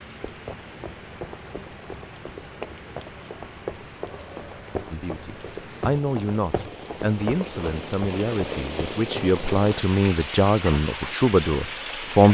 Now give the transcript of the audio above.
Beauty, I know you not, and the insolent familiarity with which you apply to me the jargon of the troubadour